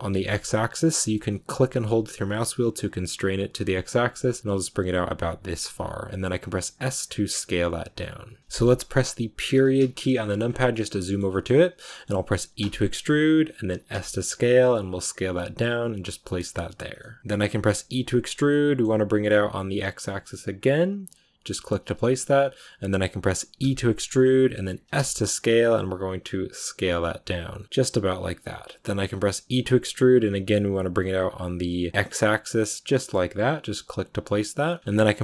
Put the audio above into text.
on the x-axis, so you can click and hold with your mouse wheel to constrain it to the x-axis, and I'll just bring it out about this far, and then I can press S to scale that down. So let's press the period key on the numpad just to zoom over to it, and I'll press E to extrude, and then S to scale, and we'll scale that down and just place that there. Then I can press E to extrude. We want to bring it out on the x-axis again. Just click to place that, and then I can press E to extrude and then S to scale, and we're going to scale that down just about like that. Then I can press E to extrude, and again we want to bring it out on the x-axis just like that. Just click to place that, and then I can